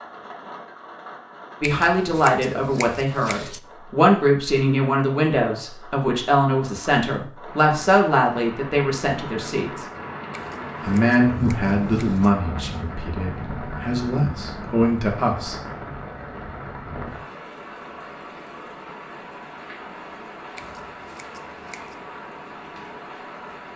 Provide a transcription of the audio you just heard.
Be highly delighted over what they heard. One group standing near one of the windows, of which Eleanor was the center, laughed so loudly that they were sent to their seats. "A man who had little money," she repeated, "has less, owing to us."